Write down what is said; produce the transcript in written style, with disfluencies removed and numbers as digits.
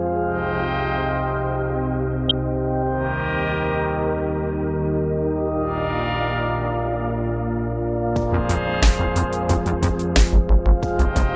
(no speech)